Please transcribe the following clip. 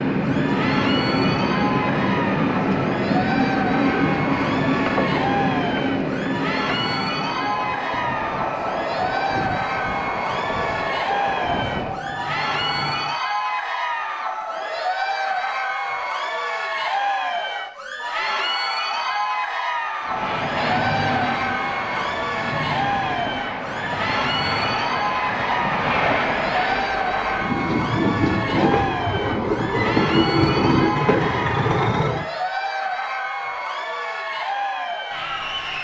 (no speech)